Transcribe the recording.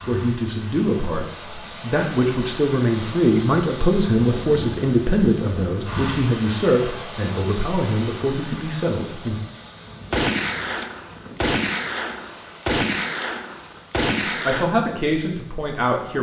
Were he to subdue a part, that which would still remain free might oppose him with forces independent of those which he had usurped, and overpower him before he could be settled. I shall have occasion to point out here